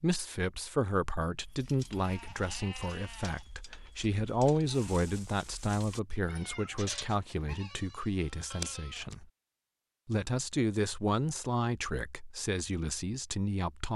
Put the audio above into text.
Miss Phipps, for her part, didn't like dressing for effect. She had always avoided that style of appearance which was calculated to create a sensation. "Let us do this one sly trick," says Ulysses to Neoptolemus.